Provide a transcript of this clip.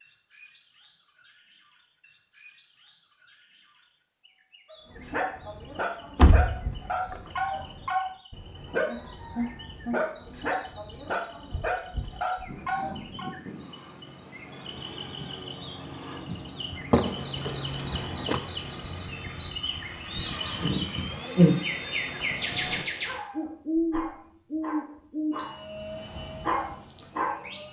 (no speech)